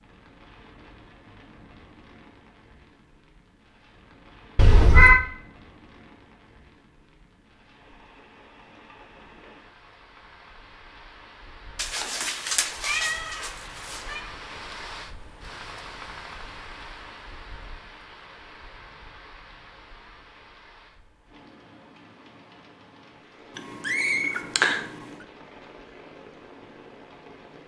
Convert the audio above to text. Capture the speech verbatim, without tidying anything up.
(no speech)